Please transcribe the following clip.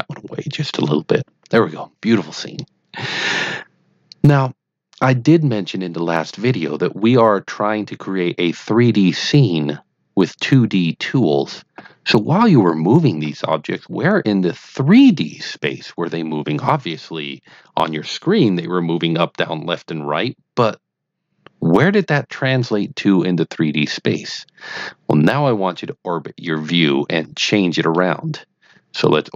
that one away just a little bit. There we go. Beautiful scene. Now, I did mention in the last video that we are trying to create a 3D scene with 2D tools. So while you were moving these objects, where in the 3D space were they moving? Obviously, on your screen, they were moving up, down, left, and right, but where did that translate to in the 3D space? Well, now I want you to orbit your view and change it around. So let's